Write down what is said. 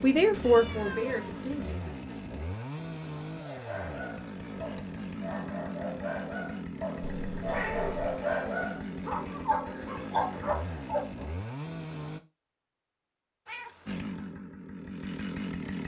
We therefore forbear to think.